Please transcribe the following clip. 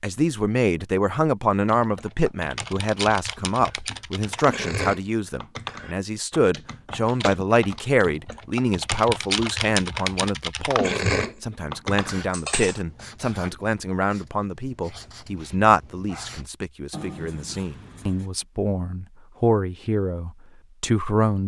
As these were made, they were hung upon an arm of the pitman who had last come up, with instructions how to use them, and as he stood, shown by the light he carried, leaning his powerful loose hand upon one of the poles, sometimes glancing down the pit and sometimes glancing around upon the people, he was not the least conspicuous figure in the scene. Was born, hoary hero, to Hron